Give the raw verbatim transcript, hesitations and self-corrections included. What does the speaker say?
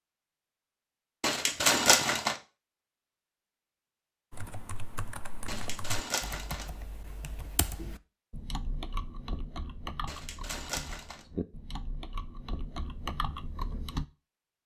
(no speech)